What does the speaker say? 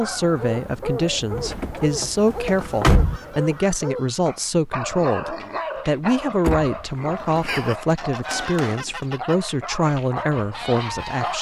survey of conditions is so careful, and the guessing at results so controlled, that we have a right to mark off the reflective experience from the grosser trial and error forms of action.